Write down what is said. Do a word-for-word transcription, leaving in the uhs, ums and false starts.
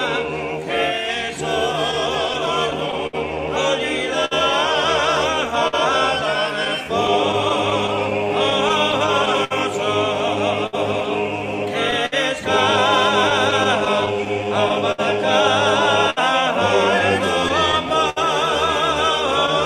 (no speech)